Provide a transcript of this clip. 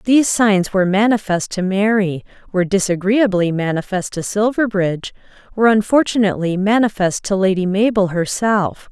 These signs were manifest to Mary, were disagreeably manifest to Silverbridge, were unfortunately manifest to Lady Mabel herself.